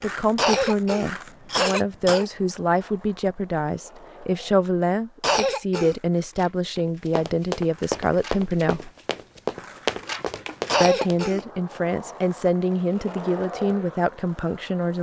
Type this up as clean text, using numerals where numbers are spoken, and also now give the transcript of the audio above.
The Comte de Tournai, one of those whose life would be jeopardized if Chauvelin succeeded in establishing the identity of the Scarlet Pimpernel. Red-handed in France and sending him to the guillotine without compunction or delay.